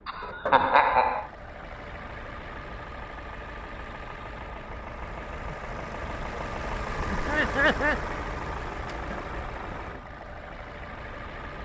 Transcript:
(no speech)